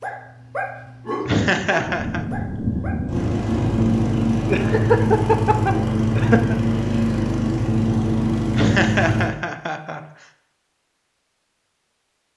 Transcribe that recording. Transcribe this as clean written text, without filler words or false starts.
(no speech)